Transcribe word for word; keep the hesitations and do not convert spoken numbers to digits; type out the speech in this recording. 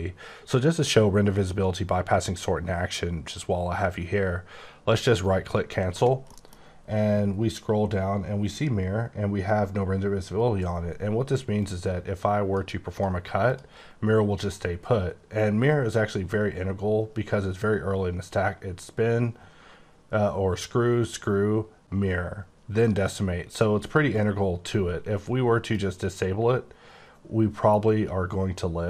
So just to show render visibility bypassing sort in action, just while I have you here, let's just right click cancel, and we scroll down and we see mirror and we have no render visibility on it. And what this means is that if I were to perform a cut, mirror will just stay put. And mirror is actually very integral because it's very early in the stack. It's spin uh, or screw, screw, mirror, then decimate. So it's pretty integral to it. If we were to just disable it, we probably are going to live.